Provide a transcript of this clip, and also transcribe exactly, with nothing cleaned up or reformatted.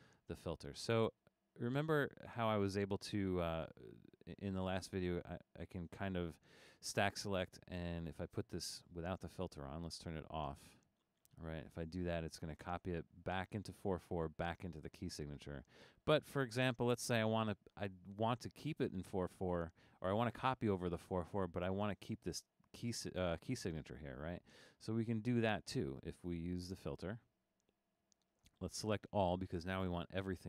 the filter. So remember how I was able to, uh, in the last video, I, I can kind of stack select, and if I put this without the filter on, let's turn it off. All right, if I do that, it's going to copy it back into four four, back into the key signature. But for example, let's say I want to I want to keep it in four four, or I want to copy over the four four, but I want to keep this key uh, key signature here, right? So we can do that too if we use the filter. Let's select all, because now we want everything